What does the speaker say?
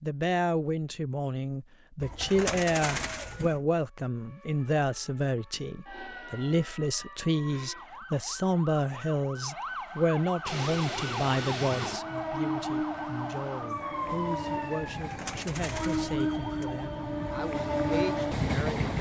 The bare wintry morning, the chill air were welcome in their severity. The leafless trees, the sombre hills, were not haunted by the gods of beauty and joy, whose worship she had forsaken forever. I was engaged to marry